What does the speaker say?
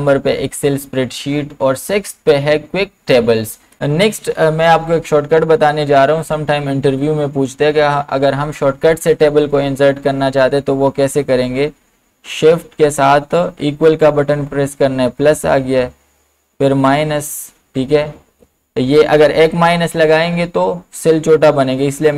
Number पे Excel spreadsheet और 6th पे है क्विक टेबल्स। नेक्स्ट मैं आपको एक शॉर्टकट बताने जा रहा हूँ। समटाइम इंटरव्यू में पूछते हैं कि अगर हम शॉर्टकट से टेबल को इंसर्ट करना चाहते हैं तो वो कैसे करेंगे। शिफ्ट के साथ इक्वल का बटन प्रेस करना है, प्लस आ गया, फिर माइनस, ठीक है। ये अगर एक माइनस लगाएंगे तो सेल छोटा बनेगा, इसलिए